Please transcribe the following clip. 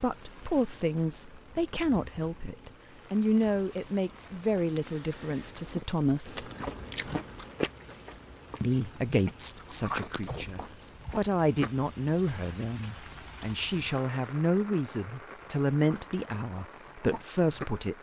But, poor things, they cannot help it, and you know it makes very little difference to Sir Thomas. Me against such a creature, but I did not know her then, and she shall have no reason to lament the hour that first put it